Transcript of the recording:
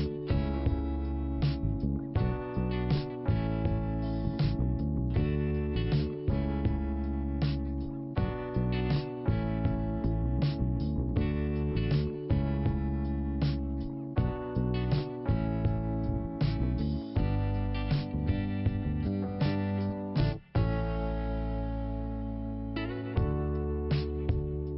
(no speech)